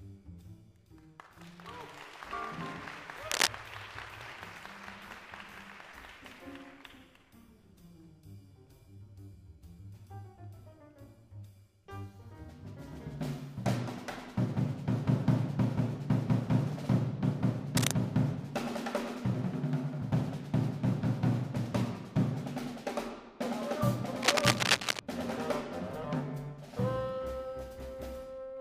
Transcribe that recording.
(no speech)